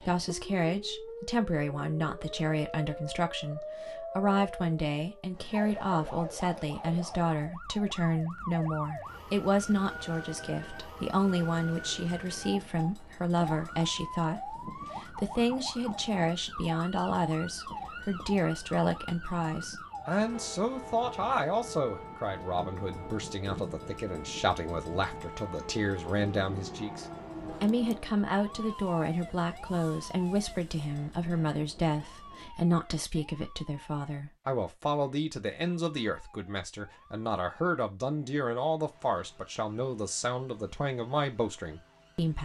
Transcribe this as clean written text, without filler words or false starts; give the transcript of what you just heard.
Das's carriage, the temporary one, not the chariot under construction, arrived one day and carried off old Sedley and his daughter to return no more. It was not George's gift, the only one which she had received from her lover, as she thought. The thing she had cherished beyond all others, her dearest relic and prize. "And so thought I also," cried Robin Hood, bursting out of the thicket and shouting with laughter till the tears ran down his cheeks. Emmy had come out to the door in her black clothes and whispered to him of her mother's death, and not to speak of it to their father. "I will follow thee to the ends of the earth, good master, and not a herd of dun deer in all the forest but shall know the sound of the twang of my bowstring."